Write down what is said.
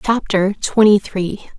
Chapter 23.